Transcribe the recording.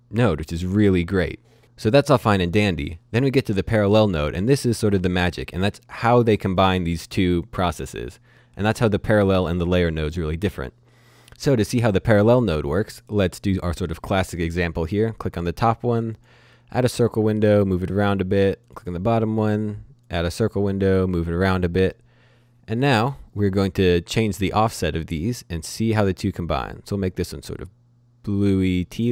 node, which is really great. So that's all fine and dandy. Then we get to the parallel node, and this is sort of the magic, and that's how they combine these two processes. And that's how the parallel and the layer nodes are really different. So to see how the parallel node works, let's do our sort of classic example here. Click on the top one, add a circle window, move it around a bit. Click on the bottom one, add a circle window, move it around a bit. And now we're going to change the offset of these and see how the two combine. So we'll make this one sort of bluey teal.